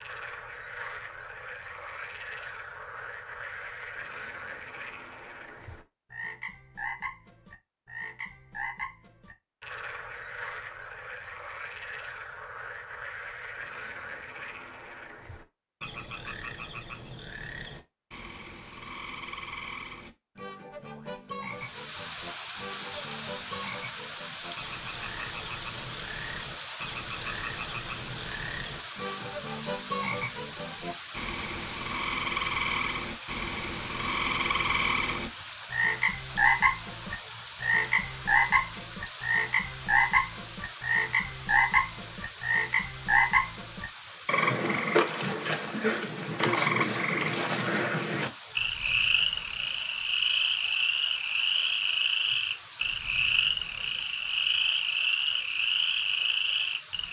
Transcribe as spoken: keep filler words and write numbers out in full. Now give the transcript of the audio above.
(no speech)